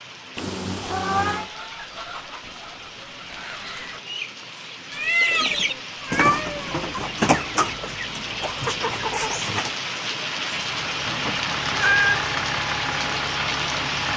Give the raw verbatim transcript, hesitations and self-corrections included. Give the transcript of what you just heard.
(no speech)